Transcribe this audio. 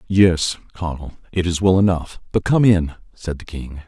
"Yes, Conall, it is well enough, but come in," said the king.